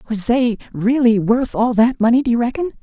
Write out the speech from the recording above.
Was they really worth all that money, do you reckon?